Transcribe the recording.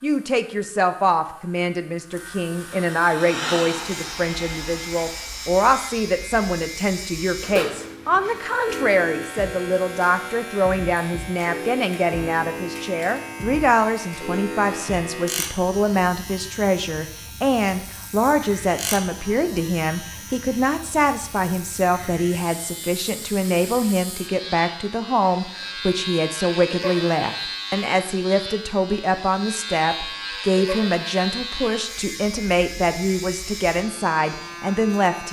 "You take yourself off," commanded Mr. King in an irate voice to the French individual, "or I'll see that someone attends to your case." "On the contrary," said the little doctor, throwing down his napkin and getting out of his chair. $3.25 was the total amount of his treasure, and, large as that sum appeared to him, he could not satisfy himself that he had sufficient to enable him to get back to the home which he had so wickedly left. And as he lifted Toby up on the step, gave him a gentle push to intimate that he was to get inside, and then left him.